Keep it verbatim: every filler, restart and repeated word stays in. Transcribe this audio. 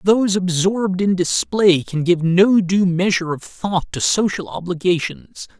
Those absorbed in display can give no due measure of thought to social obligations,